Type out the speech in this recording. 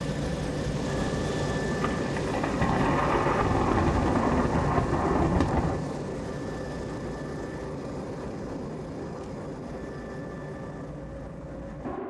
(no speech)